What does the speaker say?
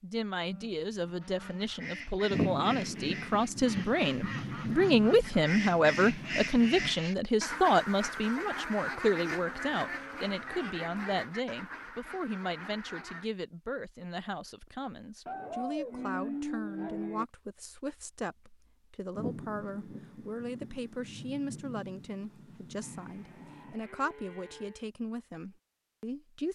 Dim ideas of a definition of political honesty crossed his brain, bringing with him, however, a conviction that his thought must be much more clearly worked out than it could be on that day, before he might venture to give it birth in the House of Commons. Julia Cloud turned and walked with swift step to the little parlor, where lay the paper she and Mr. Luddington had just signed, and a copy of which he had taken with him. "Do you